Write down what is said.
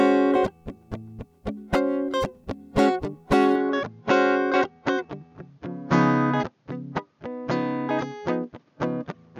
(no speech)